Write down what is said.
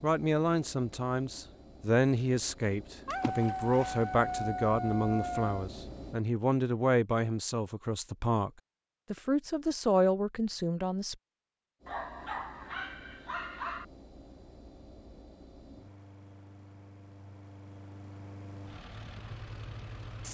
Write me a line sometimes." Then he escaped, having brought her back to the garden among the flowers, and he wandered away by himself across the park. The fruits of the soil were consumed on the spot.